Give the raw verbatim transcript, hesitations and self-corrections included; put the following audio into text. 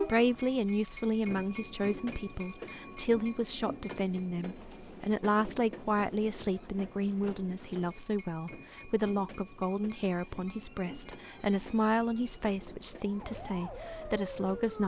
bravely and usefully among his chosen people, till he was shot defending them, and at last lay quietly asleep in the green wilderness he loved so well, with a lock of golden hair upon his breast, and a smile on his face which seemed to say that as long as